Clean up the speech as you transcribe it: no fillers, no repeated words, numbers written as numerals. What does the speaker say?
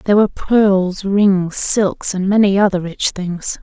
There were pearls, rings, silks, and many other rich things.